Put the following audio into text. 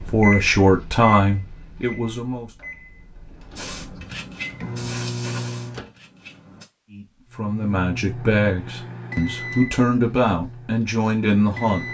For a short time, it was a most from the magic bags, who turned about and joined in the hunt.